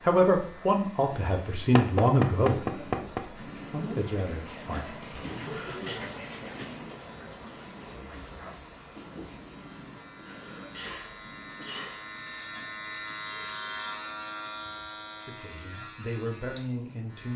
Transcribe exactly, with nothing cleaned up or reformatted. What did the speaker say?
However, one ought to have foreseen it long ago. Well, that is rather hard. They were burying in two